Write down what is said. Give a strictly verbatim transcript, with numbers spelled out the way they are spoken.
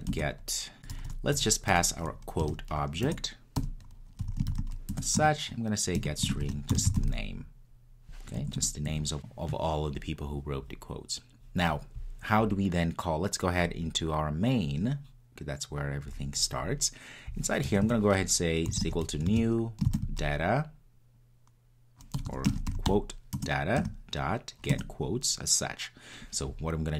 get, let's just pass our quote object as such. I'm going to say get string, just the name. Okay, just the names of, of all of the people who wrote the quotes. Now, how do we then call? Let's go ahead into our main, because that's where everything starts. Inside here, I'm going to go ahead and say is equal to new data or quote data dot get quotes as such. So what I'm going to